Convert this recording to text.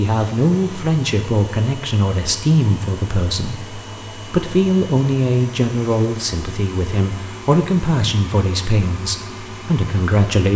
We have no friendship or connection or esteem for the person, but feel only a general sympathy with him or a compassion for his pains and a congratulation